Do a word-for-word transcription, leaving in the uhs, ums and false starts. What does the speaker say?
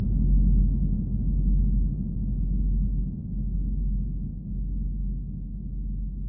(no speech)